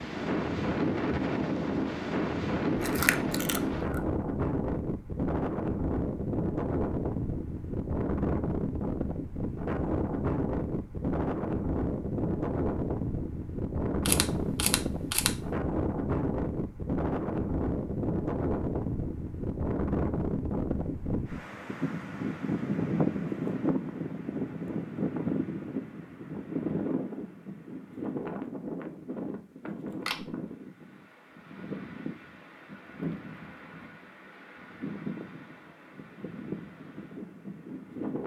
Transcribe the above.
(no speech)